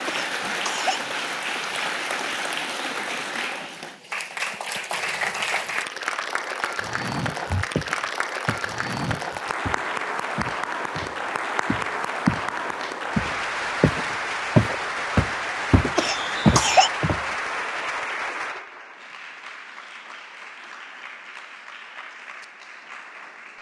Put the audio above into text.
(no speech)